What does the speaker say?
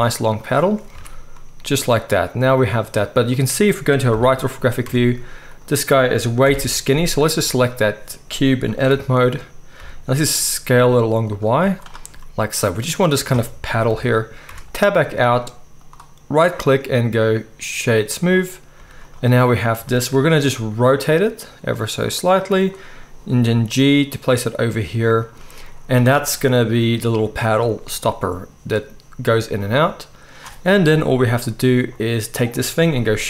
nice long paddle, just like that. Now we have that, but you can see if we go into a right orthographic view, this guy is way too skinny. So let's just select that cube in edit mode. Let's just scale it along the Y, like so. We just want this kind of paddle here. Tab back out, right click and go shade smooth. And now we have this. We're gonna just rotate it ever so slightly, and then G to place it over here. And that's gonna be the little paddle stopper that goes in and out. And then all we have to do is take this thing and go